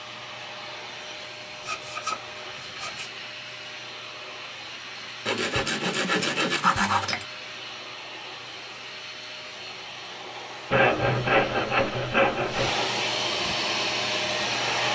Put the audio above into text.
(no speech)